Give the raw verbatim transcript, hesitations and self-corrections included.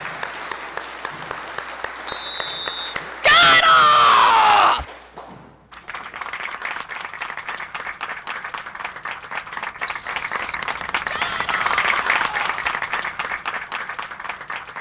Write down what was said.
Get off!